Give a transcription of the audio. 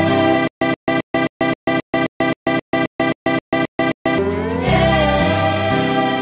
(no speech)